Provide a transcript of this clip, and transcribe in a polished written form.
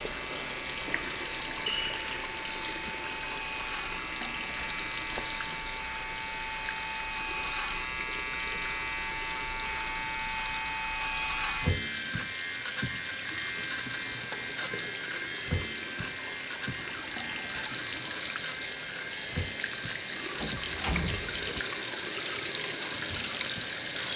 (no speech)